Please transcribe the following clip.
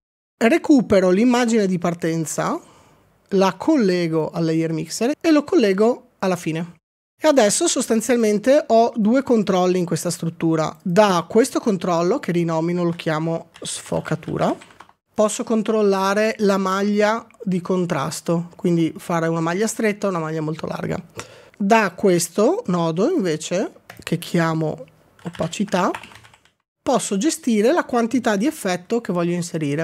recupero l'immagine di partenza, la collego al layer mixer e lo collego alla fine. E adesso sostanzialmente ho due controlli in questa struttura. Da questo controllo, che rinomino, lo chiamo sfocatura, posso controllare la maglia di contrasto, quindi fare una maglia stretta o una maglia molto larga. Da questo nodo invece, che chiamo opacità, posso gestire la quantità di effetto che voglio inserire.